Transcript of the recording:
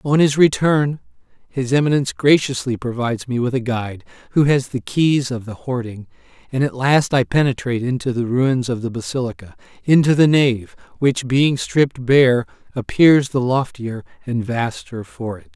On his return, His Eminence graciously provides me with a guide who has the keys of the hoarding, and at last I penetrate into the ruins of the basilica, into the nave, which, being stripped bare, appears the loftier and vaster for it.